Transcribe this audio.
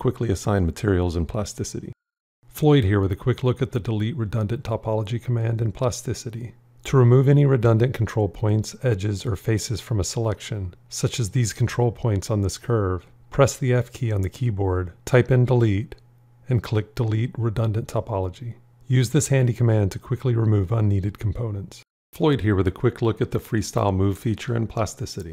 quickly assign materials and plasticity. Floyd here with a quick look at the delete redundant topology command in plasticity. To remove any redundant control points, edges, or faces from a selection, such as these control points on this curve, press the F key on the keyboard, type in delete, and click delete redundant topology. Use this handy command to quickly remove unneeded components. Floyd here with a quick look at the freestyle move feature in plasticity.